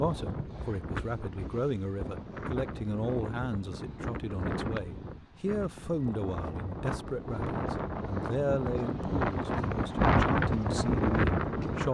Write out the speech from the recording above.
Water, for it was rapidly growing a river, collecting on all hands as it trotted on its way, here foamed a while in desperate rapids, and there lay in pools of the most enchanting sea green,